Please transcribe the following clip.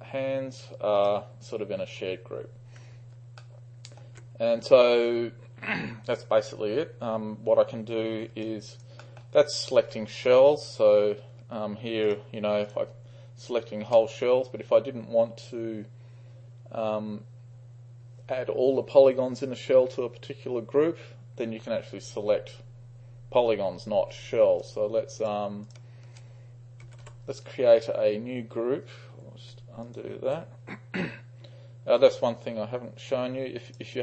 hands are sort of in a shared group. And so that's basically it. What I can do is, that's selecting shells. So here, you know, if I'm selecting whole shells, but if I didn't want to add all the polygons in a shell to a particular group, then you can actually select polygons, not shells. So let's create a new group. I'll just undo that. That's one thing I haven't shown you. If you